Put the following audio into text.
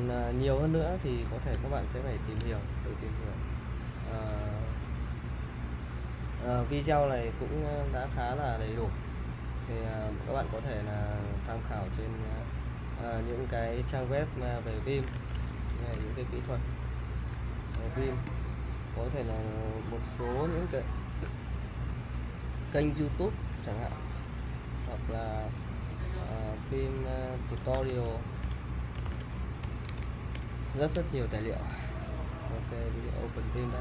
nhiều hơn nữa thì có thể các bạn sẽ phải tự tìm hiểu. Video này cũng đã khá là đầy đủ, thì các bạn có thể là tham khảo trên những cái trang web về Vim, những cái kỹ thuật Vim, có thể là một số những cái kênh YouTube chẳng hạn, hoặc là Vim tutorial, rất nhiều tài liệu. Ok, video Open Vim.